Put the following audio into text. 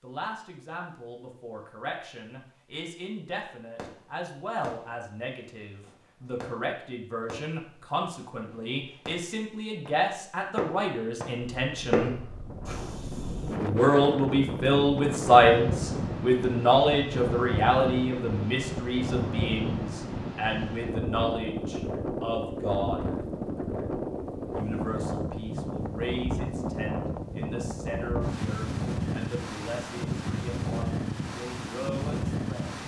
The last example before correction is indefinite as well as negative. The corrected version, consequently, is simply a guess at the writer's intention. The world will be filled with science, with the knowledge of the reality of the mysteries of beings, and with the knowledge of God. Universal peace will raise its tent in the center of the earth, and the blessed tree of life will grow and spread.